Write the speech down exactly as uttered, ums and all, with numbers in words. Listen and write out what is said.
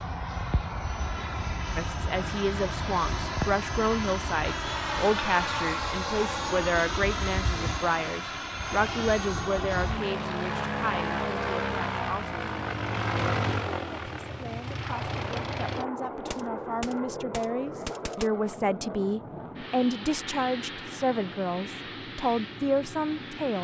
As he is of swamps, brush-grown hillsides, old pastures, and places where there are great masses of briars, rocky ledges where there are caves in which to hide and conceal traps also come. "Do you know that piece of land across the brook that runs up between our farm and Mister Barry's?" there was said to be, and discharged servant girls told fearsome tales